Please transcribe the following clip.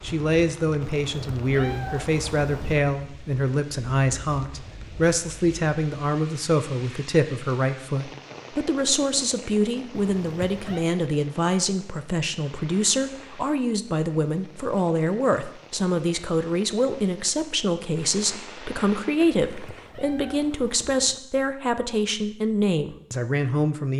She lay as though impatient and weary, her face rather pale, and her lips and eyes hot, restlessly tapping the arm of the sofa with the tip of her right foot. But the resources of beauty within the ready command of the advising professional producer are used by the women for all they are worth. Some of these coteries will, in exceptional cases, become creative and begin to express their habitation and name. As I ran home from the